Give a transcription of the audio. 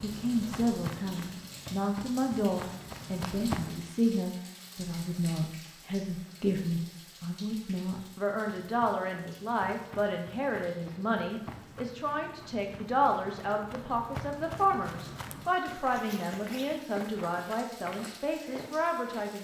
He came several times, knocked at my door, and begged me to see him, but I would not. Heaven forgive me, I would not. Never earned $1 in his life, but inherited his money, is trying to take the dollars out of the pockets of the farmers by depriving them of the income derived by selling spaces for advertising